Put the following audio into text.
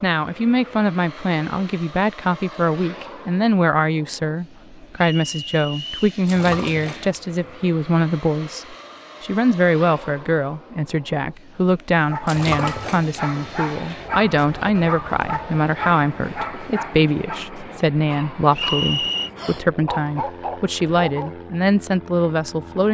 Now, if you make fun of my plan, I'll give you bad coffee for a week. And then where are you, sir?" cried Mrs. Joe, tweaking him by the ear, just as if he was one of the boys. "She runs very well for a girl," answered Jack, who looked down upon Nan with condescending approval. "I don't. I never cry, no matter how I'm hurt. It's babyish," said Nan, loftily, with turpentine, which she lighted, and then sent the little vessel floating